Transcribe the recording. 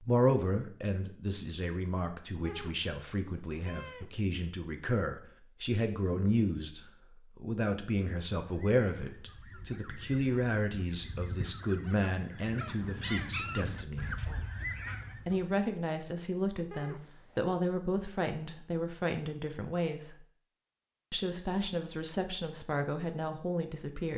Moreover, and this is a remark to which we shall frequently have occasion to recur, she had grown used, without being herself aware of it, to the peculiarities of this good man and to the freaks of destiny. And he recognized as he looked at them that while they were both frightened, they were frightened in different ways. Show's fashion of his reception of Spargo had now wholly disappeared.